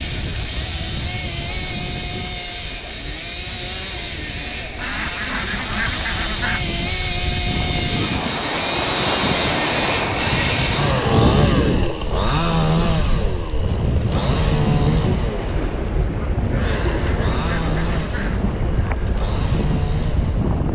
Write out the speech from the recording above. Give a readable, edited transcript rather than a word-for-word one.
(no speech)